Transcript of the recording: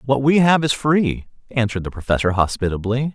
"What we have is free," answered the professor hospitably.